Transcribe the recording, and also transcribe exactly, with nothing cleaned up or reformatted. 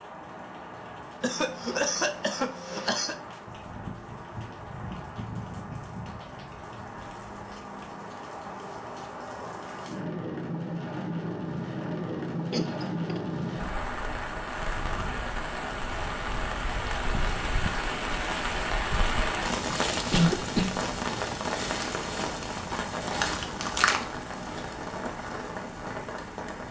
(no speech)